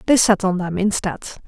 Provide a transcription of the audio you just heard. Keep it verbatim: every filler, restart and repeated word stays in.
de Satanda Mindstad.